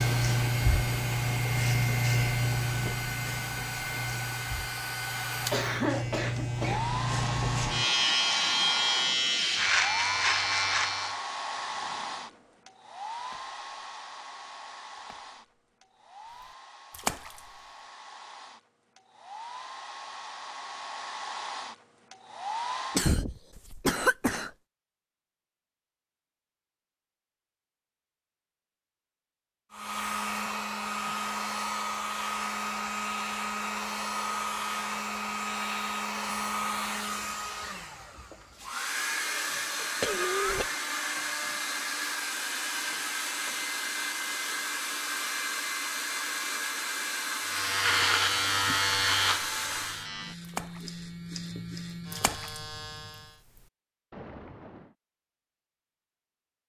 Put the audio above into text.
(no speech)